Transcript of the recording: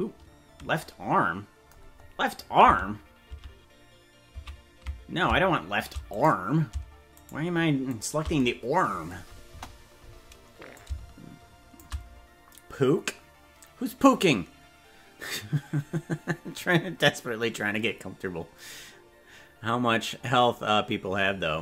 Ooh, left arm? Left arm? No, I don't want left arm. Why am I selecting the arm? Pook? Who's pooking? Desperately trying to get comfortable. How much health people have, though.